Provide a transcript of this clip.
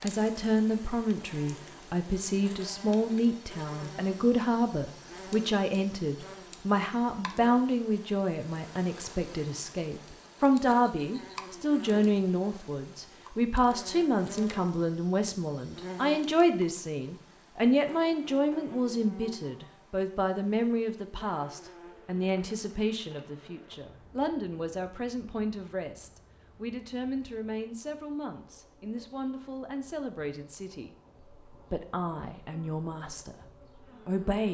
As I turned the promontory, I perceived a small neat town and a good harbour, which I entered, my heart bounding with joy at my unexpected escape. From Derby, still journeying northwards, we passed 2 months in Cumberland and Westmoreland. I enjoyed this scene, and yet my enjoyment was embittered both by the memory of the past and the anticipation of the future. London was our present point of rest. We determined to remain several months in this wonderful and celebrated city. But I am your master. Obey,